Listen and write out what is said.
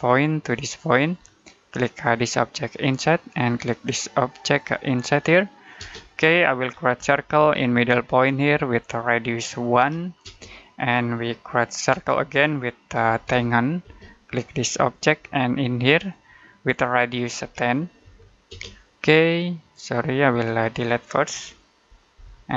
point to this point, click this object inside and click this object inside here. Okay, I will create circle in middle point here with radius 1, and we create circle again with tangent. Click this object and in here with a radius 10. Okay, sorry, I will delete first.